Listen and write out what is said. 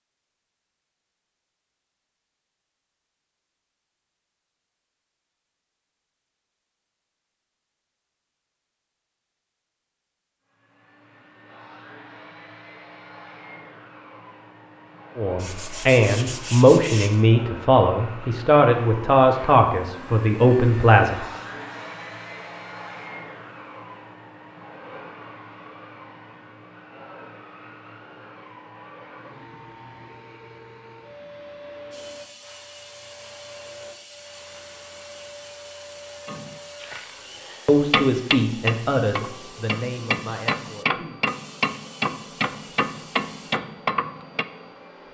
And, motioning me to follow, he started with Tars Tarkas for the open plaza. Rose to his feet and uttered the name of my escort.